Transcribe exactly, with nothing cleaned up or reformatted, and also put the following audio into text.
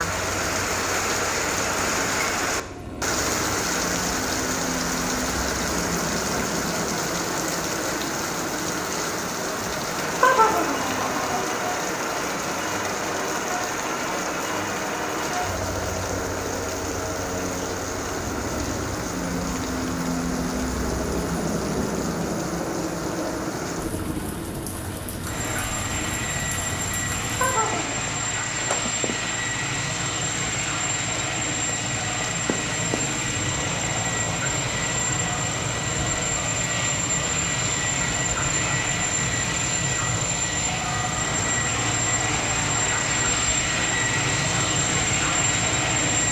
(no speech)